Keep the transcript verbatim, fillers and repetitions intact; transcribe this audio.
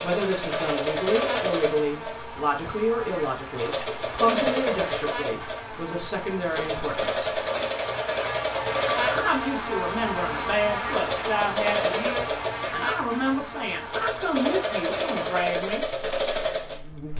whether this was done legally, illegally, logically or illogically, clumsily or dexterously, was of secondary importance. I'm used to remembering the bad slugs I've had for years, and I remember saying, I'll come with you if you want to drag me.